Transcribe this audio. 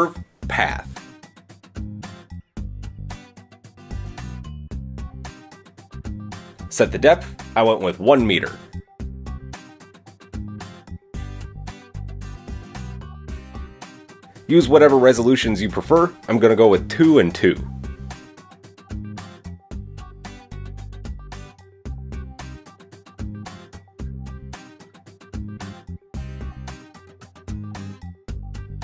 path. Set the depth, I went with 1 meter. Use whatever resolutions you prefer. I'm going to go with 2 and 2.